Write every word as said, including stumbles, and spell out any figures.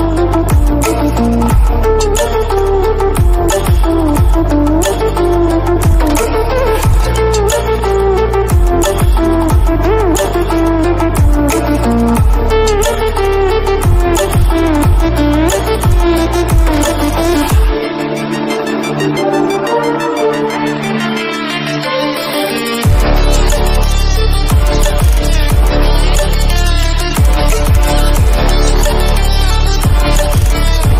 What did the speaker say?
(no speech)